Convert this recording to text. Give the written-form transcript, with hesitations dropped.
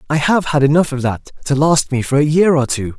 I have had enough of that to last me for a year or two.